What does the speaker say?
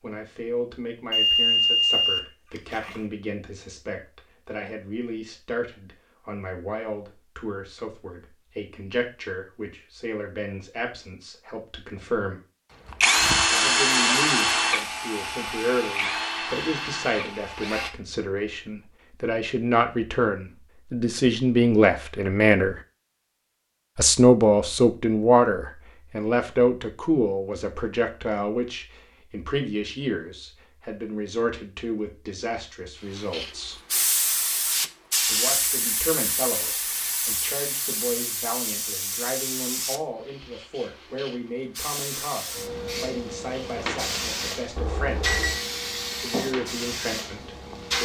When I failed to make my appearance at supper, the captain began to suspect that I had really started on my wild tour southward, a conjecture which Sailor Ben's absence helped to confirm. I had been removed from school temporarily, but it was decided after much consideration that I should not return, the decision being left in a manner. A snowball soaked in water and left out to cool was a projectile which, in previous years, had been resorted to with disastrous results. I watched the determined fellows and charged the boys valiantly, driving them all into the fort, where we made common cause, fighting side by side like the best of friends. The rear of the entrancement